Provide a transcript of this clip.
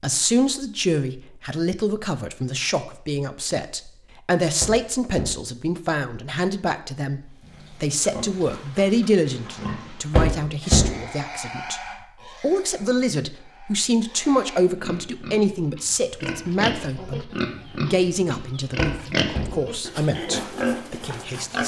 As soon as the jury had a little recovered from the shock of being upset, and their slates and pencils had been found and handed back to them, they set to work very diligently to write out a history of the accident. All except the lizard, who seemed too much overcome to do anything but sit with its mouth open, gazing up into the roof. Of course, I meant the King Hastings.